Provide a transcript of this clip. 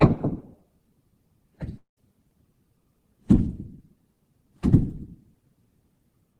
(no speech)